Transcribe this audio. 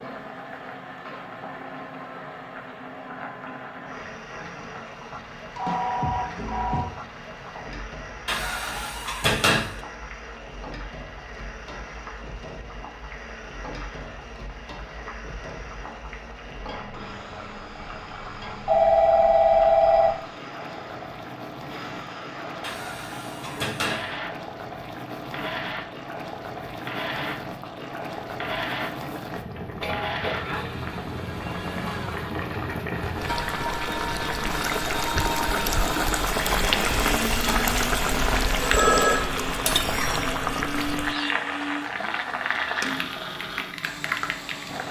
(no speech)